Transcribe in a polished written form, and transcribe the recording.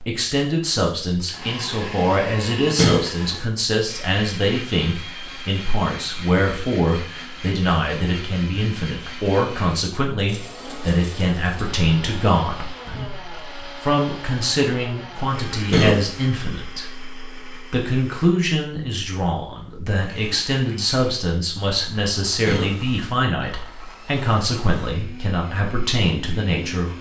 Extended substance, insofar as it is substance, consists, as they think, in parts, wherefore they deny that it can be infinite, or, consequently, that it can appertain to God, from considering quantity as infinite. The conclusion is drawn that extended substance must necessarily be finite, and consequently cannot appertain to the nature of